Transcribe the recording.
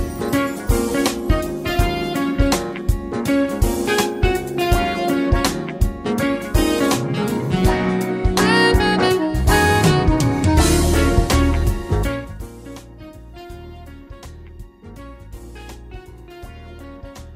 (no speech)